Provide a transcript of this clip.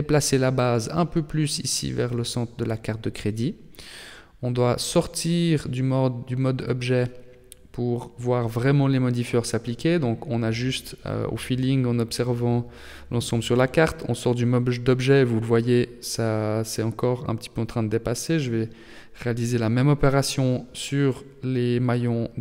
déplacer la base un peu plus ici vers le centre de la carte de crédit. On doit sortir du mode objet pour voir vraiment les modifieurs s'appliquer. Donc on ajuste au feeling en observant l'ensemble sur la carte. On sort du mode d'objet, vous le voyez, ça c'est encore un petit peu en train de dépasser. Je vais réaliser la même opération sur les maillons